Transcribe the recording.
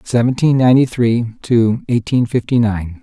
1793 to 1859.